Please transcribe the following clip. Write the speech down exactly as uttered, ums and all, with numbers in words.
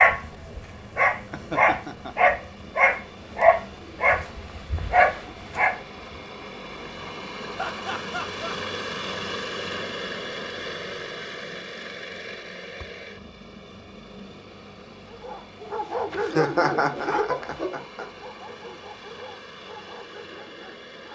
Ha ha ha ha.